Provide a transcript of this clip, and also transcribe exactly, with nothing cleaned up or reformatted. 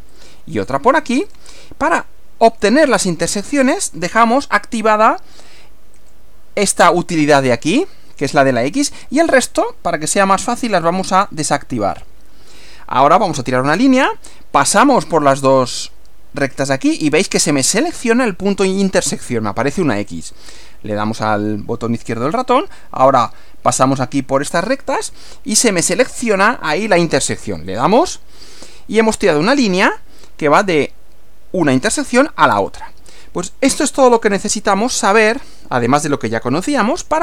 y otra por aquí. Para obtener las intersecciones dejamos activada esta utilidad de aquí, que es la de la X, y el resto, para que sea más fácil, las vamos a desactivar. Ahora vamos a tirar una línea, pasamos por las dos rectas de aquí y veis que se me selecciona el punto de intersección, me aparece una X. Le damos al botón izquierdo del ratón, ahora pasamos aquí por estas rectas y se me selecciona ahí la intersección. Le damos y hemos tirado una línea que va de una intersección a la otra. Pues esto es todo lo que necesitamos saber, además de lo que ya conocíamos, para